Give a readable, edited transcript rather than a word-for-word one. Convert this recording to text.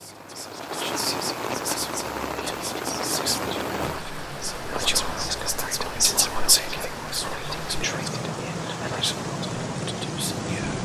(no speech)